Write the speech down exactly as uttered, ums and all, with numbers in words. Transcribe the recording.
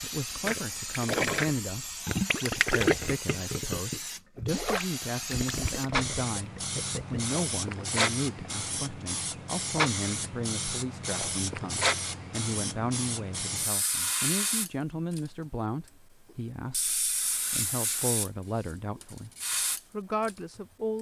It was clever to come to Canada, with a spare ticket, I suppose, just a week after Missus Adams died, when no one was in the mood to ask questions. I'll phone him to bring the police draft when he comes, and he went bounding away to the telephone. "And is the gentleman Mister Blount?" he asked, and held forward a letter doubtfully. "Regardless of all